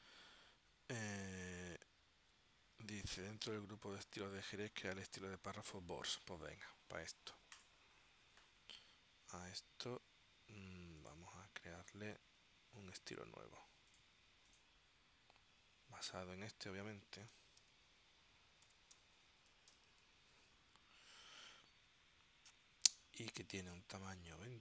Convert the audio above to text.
Dice, dentro del grupo de estilos de Jerez, crea el estilo de párrafo Bors. Pues venga, para esto. A esto vamos a crearle un estilo nuevo. Basado en este, obviamente. Y que tiene un tamaño